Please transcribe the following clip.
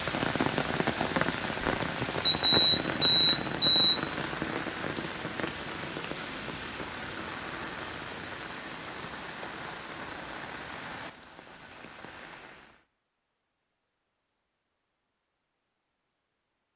(no speech)